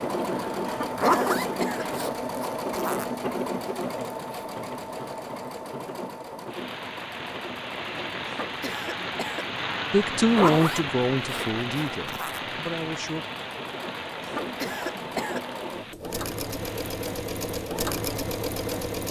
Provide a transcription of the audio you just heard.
Took too long to go into full detail, but I will show.